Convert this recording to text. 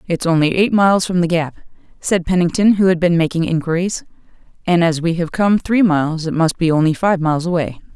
"It's only 8 miles from the Gap," said Pennington, who had been making inquiries. "And as we have come 3 miles, it must be only 5 miles away."